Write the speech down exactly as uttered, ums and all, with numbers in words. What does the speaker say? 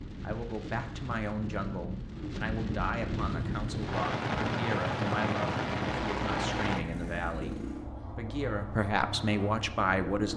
I will go back to my own jungle, and I will die upon the council rock with Bagheera, whom I love, if he is not screaming in the valley. Bagheera, perhaps, may watch by what is